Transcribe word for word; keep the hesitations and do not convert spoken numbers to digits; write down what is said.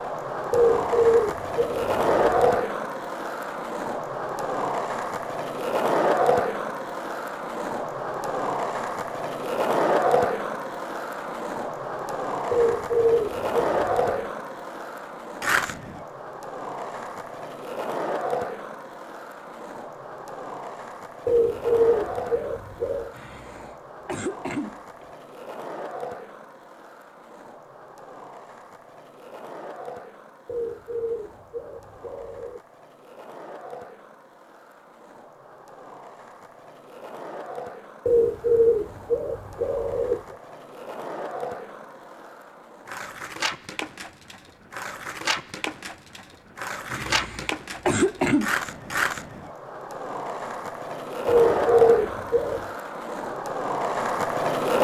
(no speech)